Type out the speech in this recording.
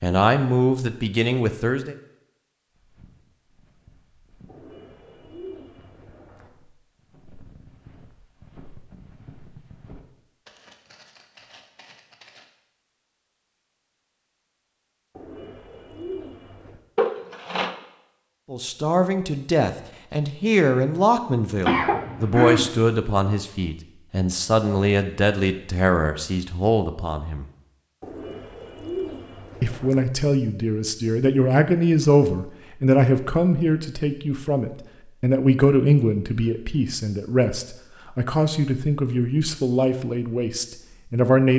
And I move that beginning with Thursday. Starving to death, and here in Lockmanville. The boy stood upon his feet, and suddenly a deadly terror seized hold upon him. If when I tell you, dearest dear, that your agony is over, and that I have come here to take you from it, and that we go to England to be at peace and at rest, I cause you to think of your useful life laid waste, and of our native